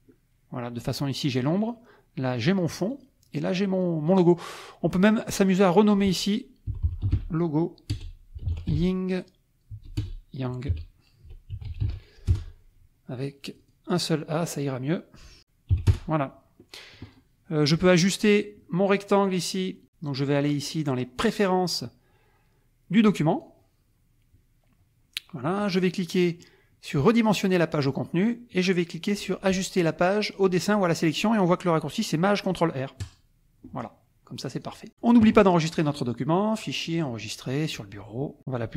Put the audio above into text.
Voilà, de façon ici j'ai l'ombre, là j'ai mon fond, et là j'ai mon logo. On peut même s'amuser à renommer ici logo yin yang. Avec un seul A, ça ira mieux. Voilà. Je peux ajuster mon rectangle ici, donc je vais aller ici dans les préférences du document. Voilà, je vais cliquer sur redimensionner la page au contenu, et je vais cliquer sur ajuster la page au dessin ou à la sélection, et on voit que le raccourci c'est Maj CTRL-R. Voilà, comme ça c'est parfait. On n'oublie pas d'enregistrer notre document, fichier enregistré sur le bureau. On va l'appeler